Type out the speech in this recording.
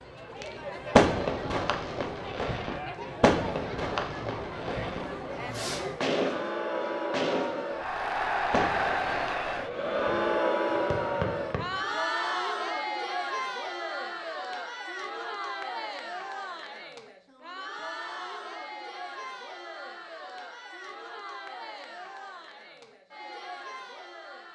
(no speech)